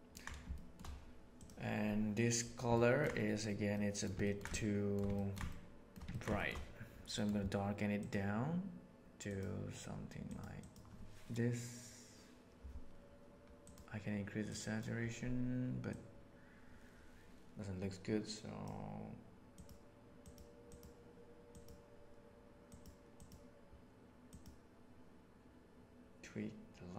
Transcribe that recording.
And this color is, again, it's a bit too bright, so I'm going to darken it down to something like this. I can increase the saturation, but doesn't look good, so tweak the